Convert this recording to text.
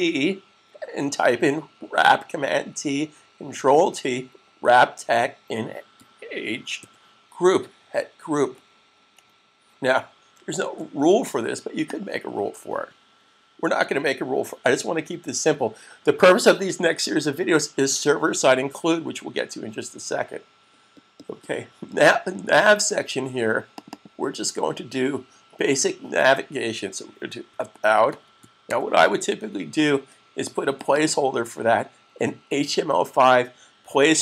T and type in wrap, Command T, Control T, wrap tech in H, group, hit group. Now, there's no rule for this, but you could make a rule for it. We're not going to make a rule for it. I just want to keep this simple. The purpose of these next series of videos is server-side include, which we'll get to in just a second. Okay, now the nav section here, we're just going to do basic navigation. So we're going to do about. Now what I would typically do is put a placeholder for that, an HTML5 placeholder.